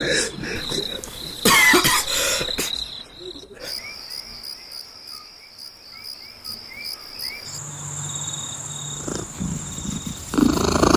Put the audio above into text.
(no speech)